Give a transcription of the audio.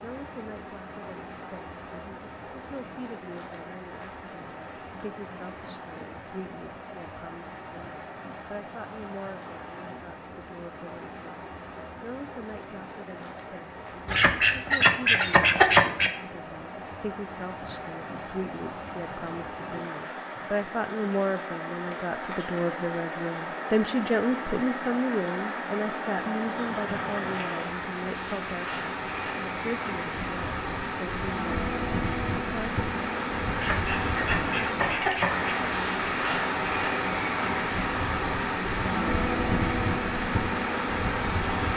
There was the night before I went to space, and he told me repeatedly as I lay awake at night to take me selfishly the sweetmeats he had promised to bring me, but I thought no more of it when I got to the durability floor. There was the night before I went to space, and he told me repeatedly as I lay awake at night to take me selfishly the sweetmeats he had promised to bring me, but I thought no more of them when I got to the door of the red room. Then she gently put me from the room, and I sat musing by the hall window until night fell darker, and the piercing of the light grew steadily nearer.